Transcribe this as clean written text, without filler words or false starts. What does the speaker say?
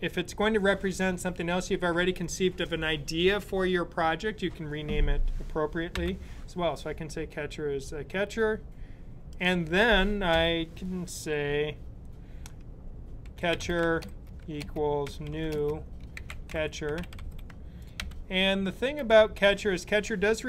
If it's going to represent something else, you've already conceived of an idea for your project, you can rename it appropriately as well. So I can say catcher is a catcher. And then I can say catcher equals new catcher. And the thing about catcher is catcher does